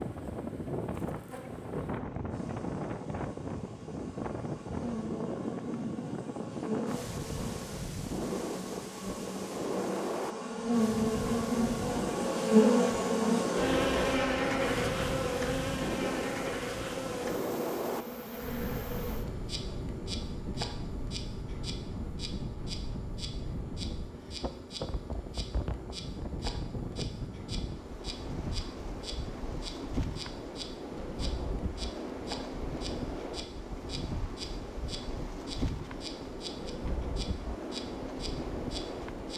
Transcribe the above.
(no speech)